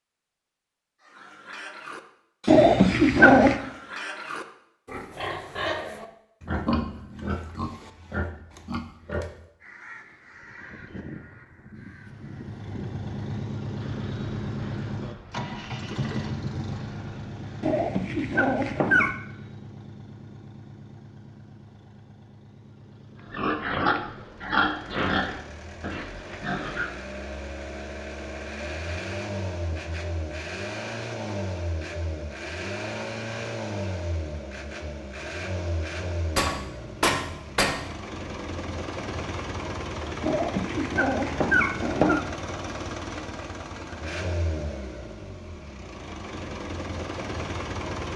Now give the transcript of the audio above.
(no speech)